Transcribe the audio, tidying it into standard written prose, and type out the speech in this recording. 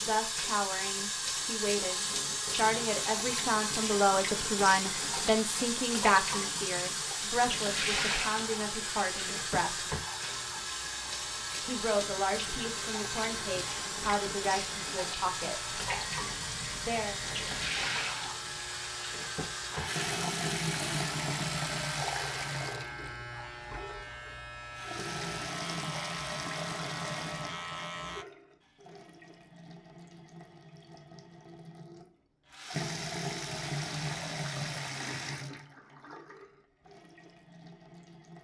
Thus cowering, he waited, starting at every sound from below as if to run, then sinking back in fear, breathless with the pounding of his heart in his breast. He broke a large piece from the torn cake, crowded the rest into his pocket. There.